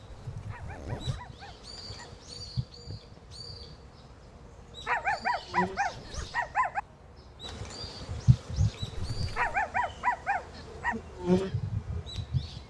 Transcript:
(no speech)